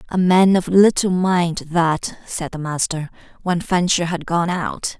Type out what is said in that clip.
"A man of little mind that," said the master, when Fan Shi had gone out.